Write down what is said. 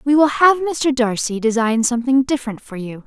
We will have Mr. Darcy design something different for you.